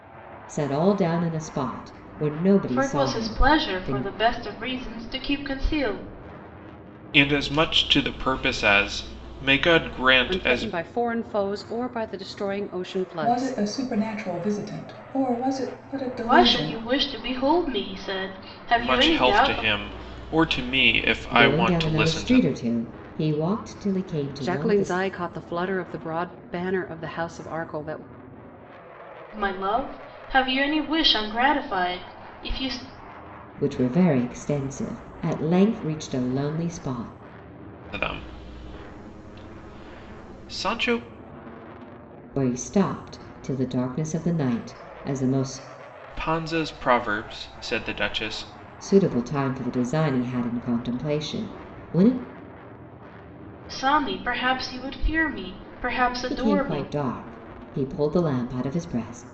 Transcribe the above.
set all down in a spot where nobody saw him. For it was his pleasure, for the best of reasons, to keep concealed. And as much to the purpose as, may God grant as... by foreign foes or by the destroying ocean floods. Was it a supernatural visitant, or was it but a delusion? Why should you wish to behold me, he said. Have you any doubt? Much help to him, or to me, if I want to listen to him. Or two, he walked till he came to Jacqueline's eye caught the flutter of the broad banner of the House of Arkle that... My love, have you any wish ungratified? If you... which were very extensive, at length reached a lonely spot. Them. Sancho... where he stopped till the darkness of the night, as the most... Panza's Proverbs, said the Duchess. Suitable time for the design he had in contemplation, when it... saw me, perhaps he would fear me, perhaps adore me. It became quite dark. He pulled the lamp out of his breast,